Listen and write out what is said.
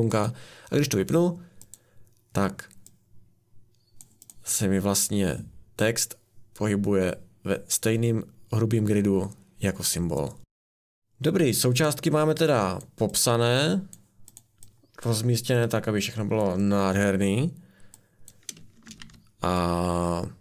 A když to vypnu, tak se mi vlastně text pohybuje ve stejným hrubým gridu jako symbol. Dobrý, součástky máme teda popsané, rozmístěné tak, aby všechno bylo nádherný. A